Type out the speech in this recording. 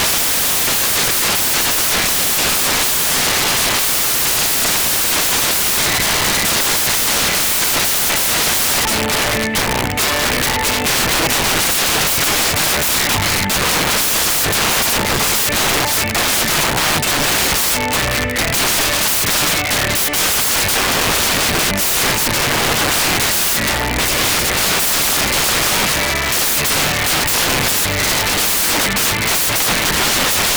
(no speech)